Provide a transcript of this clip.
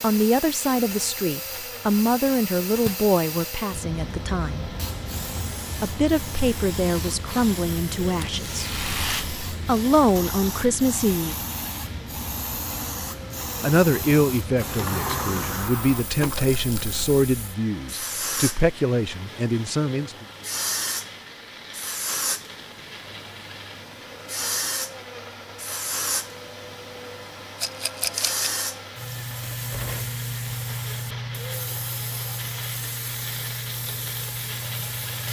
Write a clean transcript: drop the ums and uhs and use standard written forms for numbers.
On the other side of the street, a mother and her little boy were passing at the time. A bit of paper there was crumbling into ashes. Alone on Christmas Eve. Another ill effect of the exclusion would be the temptation to sordid views, to peculation, and in some instances,